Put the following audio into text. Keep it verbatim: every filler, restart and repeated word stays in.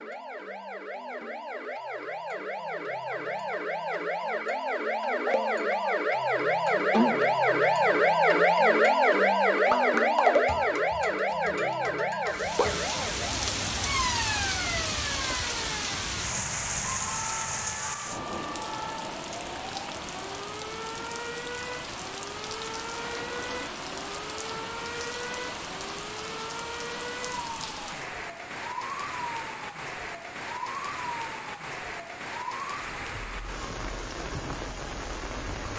(no speech)